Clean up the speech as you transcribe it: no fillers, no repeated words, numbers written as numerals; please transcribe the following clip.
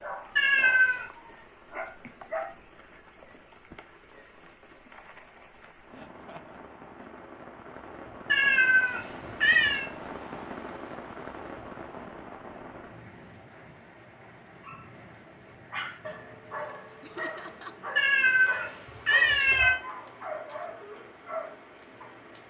(no speech)